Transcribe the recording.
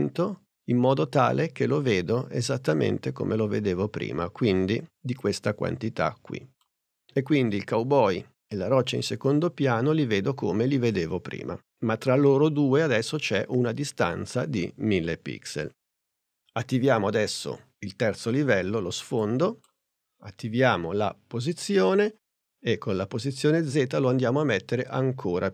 in modo tale che lo vedo esattamente come lo vedevo prima, quindi di questa quantità qui. E quindi il cowboy e la roccia in secondo piano li vedo come li vedevo prima, ma tra loro due adesso c'è una distanza di 1000 pixel. Attiviamo adesso il terzo livello, lo sfondo, attiviamo la posizione e con la posizione Z lo andiamo a mettere ancora